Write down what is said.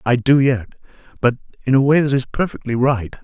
I do yet, but in a way that is perfectly right.